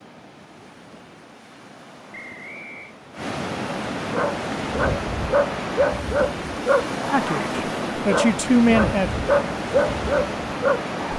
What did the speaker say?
Package. That's your 2 Manhattan.